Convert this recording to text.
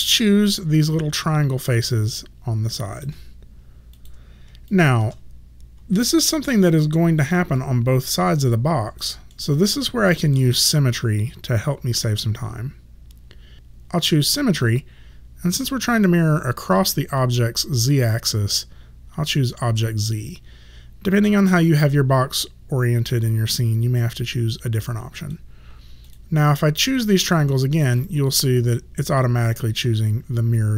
choose these little triangle faces on the side. Now, this is something that is going to happen on both sides of the box. So this is where I can use symmetry to help me save some time. I'll choose symmetry, and since we're trying to mirror across the object's z-axis, I'll choose object Z. Depending on how you have your box oriented in your scene, you may have to choose a different option. Now if I choose these triangles again, you'll see that it's automatically choosing the mirror